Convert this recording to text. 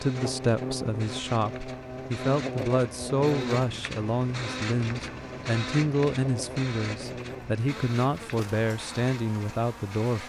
to the steps of his shop, he felt the blood so rush along his limbs and tingle in his fingers that he could not forbear standing without the door